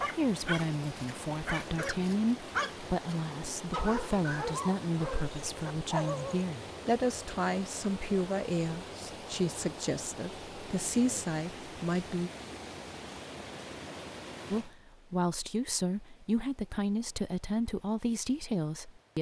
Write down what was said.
Here's what I'm looking for, thought D'Artagnan. But alas, the poor fellow does not know the purpose for which I am here. Let us try some purer air, she suggested. The seaside might be... Well, whilst you, sir, you had the kindness to attend to all these details.